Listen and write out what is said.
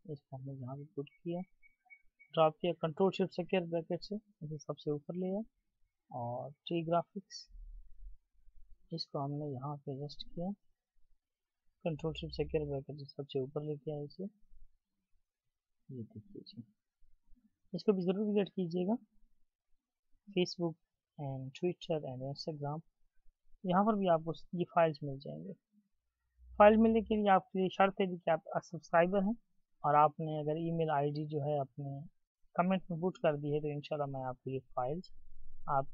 इस फॉर्म में यहाँ पे पुट किया, ड्रॉप किया, कंट्रोल शिफ्ट से किया ब्रैकेट से, इसे सबसे ऊपर लिया और ट्री ग्राफिक्स इसको हमने यहाँ पे एडजस्ट किया, कंट्रोल शिफ्ट से किया ब्रैकेट से सबसे ऊपर लेके आए इसे, ये देखिए जी। इसको भी ज़रूर विजिट कीजिएगा, Facebook and Twitter and Instagram, यहाँ पर भी आपको ये फाइल्स मिल जाएंगे। फाइल मिलने के लिए आपके लिए शर्त है कि आप सब्सक्राइबर हैं और आपने अगर ईमेल आईडी जो है अपने कमेंट में पुट कर दी है तो इंशाल्लाह मैं आपको ये फाइल्स आप